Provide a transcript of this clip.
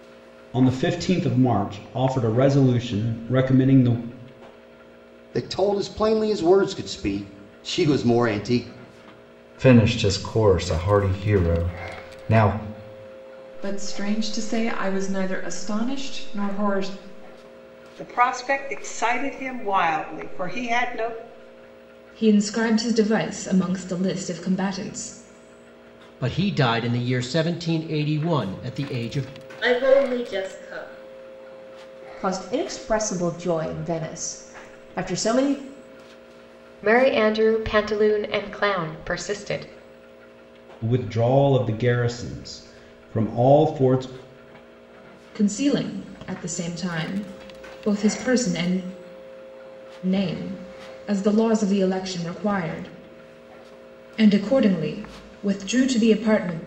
on the 15th of March, offered a resolution recommending They told as plainly as words could speak, she was more antique. Finished his course a hardy hero. Now. But strange to say, I was neither astonished nor horror. The prospect excited him wildly, for he had no... He inscribed his device amongst the list of combatants. But he died in the year 1781 at the age of... I've only just come. Caused inexpressible joy in Venice. After so many... Merry Andrew, Pantaloon, and Clown persisted. Withdrawal of the garrisons from all forts, concealing, at the same time, both his person and name, as the laws of the election required, and accordingly withdrew to the apartment